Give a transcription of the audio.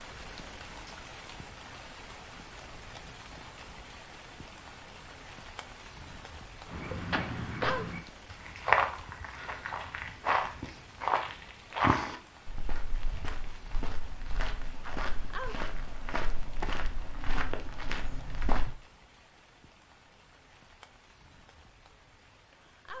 (no speech)